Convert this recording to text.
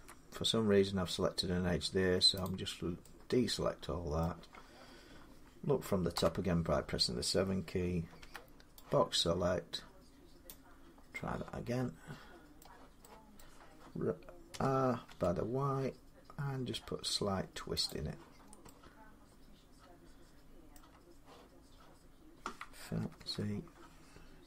For some reason I've selected an edge there, so I'm just going to deselect all that. Look from the top again by pressing the 7 key. Box select. Try that again. R by the Y, and just put a slight twist in it. Fancy